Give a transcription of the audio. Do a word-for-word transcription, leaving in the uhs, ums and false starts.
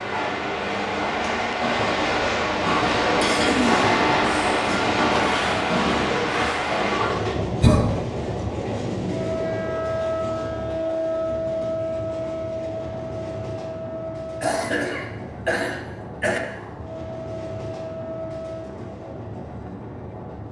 (no speech)